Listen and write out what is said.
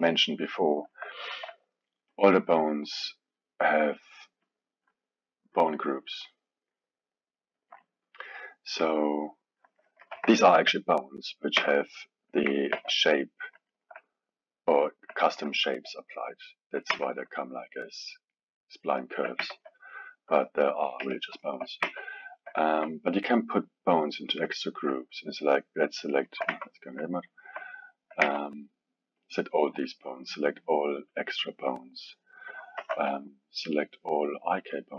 mentioned before, all the bones have bone groups. So these are actually bones which have the shape or custom shapes applied. That's why they come like as spline curves, but they are really just bones. But you can put bones into extra groups and select, let's go set all these bones, select all extra bones, select all IK bones.